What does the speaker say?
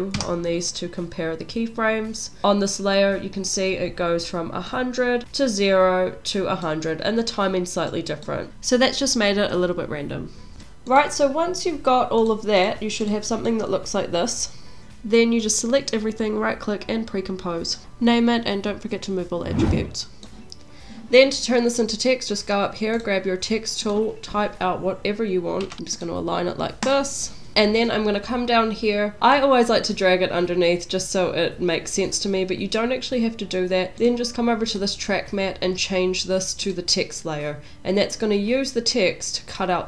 on these to compare the keyframes. On this layer you can see it goes from 100 to 0 to 100 and the timing's slightly different. So that's just made it a little bit random. Right, so once you've got all of that, you should have something that looks like this. Then you just select everything, right click and pre-compose. Name it and don't forget to move all attributes. Then to turn this into text, just go up here, grab your text tool, type out whatever you want. I'm just going to align it like this. And then I'm going to come down here. I always like to drag it underneath just so it makes sense to me, but you don't actually have to do that. Then just come over to this track mat and change this to the text layer. And that's going to use the text to cut out